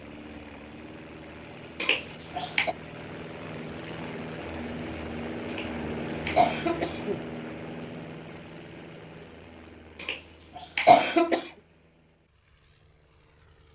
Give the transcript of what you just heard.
(no speech)